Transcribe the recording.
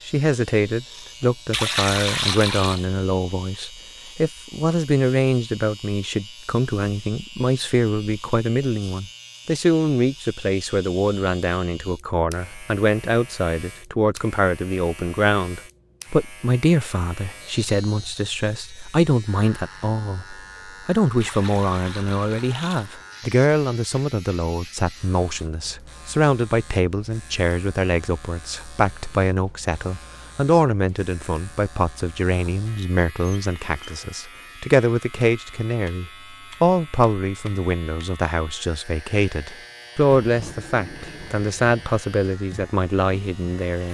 She hesitated, looked at the fire, and went on in a low voice. If what has been arranged about me should come to anything, my sphere will be quite a middling one. They soon reached a place where the wood ran down into a corner, and went outside it, towards comparatively open ground. "But, my dear father," she said, much distressed, "I don't mind at all. I don't wish for more honour than I already have." The girl on the summit of the load sat motionless, surrounded by tables and chairs with their legs upwards, backed by an oak settle, and ornamented in front by pots of geraniums, myrtles and cactuses, together with a caged canary, all probably from the windows of the house just vacated. Explored less the fact than the sad possibilities that might lie hidden therein.